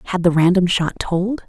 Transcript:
Had the random shot told?